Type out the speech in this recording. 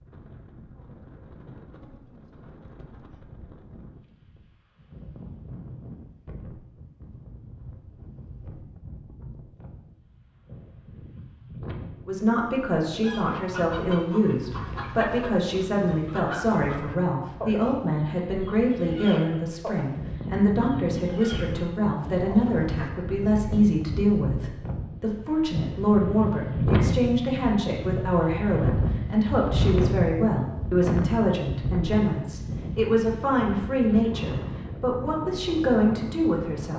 Was not because she thought herself ill-used, but because she suddenly felt sorry for Ralph. The old man had been gravely ill in the spring, and the doctors had whispered to Ralph that another attack would be less easy to deal with. The fortunate Lord Warburton exchanged a handshake with our heroine, and hoped she was very well. She was intelligent and generous. It was a fine free nature, but what was she going to do with herself?